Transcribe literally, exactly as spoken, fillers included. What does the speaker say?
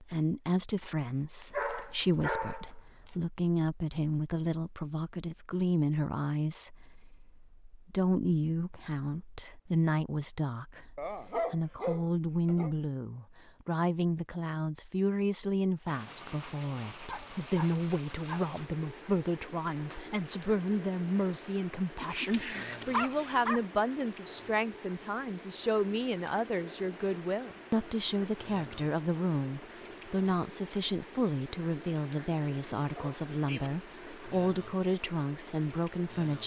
And as to friends," she whispered, looking up at him with a little provocative gleam in her eyes, "don't you count?" The night was dark, and a cold wind blew, driving the clouds furiously and fast before it. "Is there no way to rob them of further triumph, and spurn their mercy and compassion? For you will have an abundance of strength and time to show me and others your goodwill." Enough to show the character of the room, though not sufficient fully to reveal the various articles of lumber, old corded trunks, and broken furniture